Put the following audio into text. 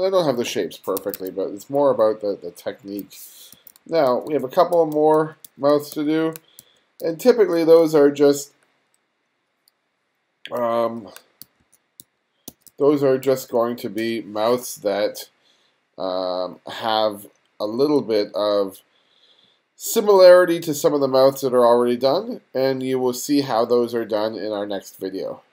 I don't have the shapes perfectly, but it's more about the technique. Now, we have a couple more mouths to do, and typically those are just going to be mouths that have a little bit of similarity to some of the mouths that are already done, and you will see how those are done in our next video.